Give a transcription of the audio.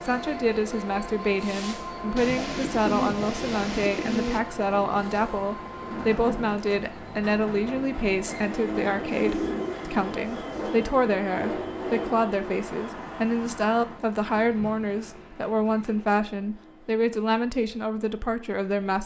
Sancho did as his master bade him, and putting the saddle on Rocinante and the pack saddle on Dapple, they both mounted, and at a leisurely pace entered the arcade, counting. They tore their hair, they clawed their faces, and in the style of the hired mourners that were once in fashion, they raised a lamentation over the departure of their master.